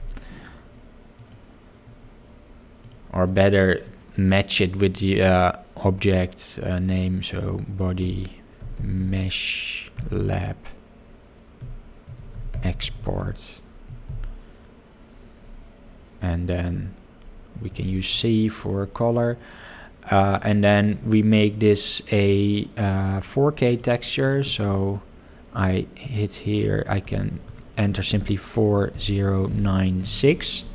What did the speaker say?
or better match it with the object's name. So body mesh lab export, and then we can use C for color, and then we make this a 4K texture. So I hit here, I can enter simply 4096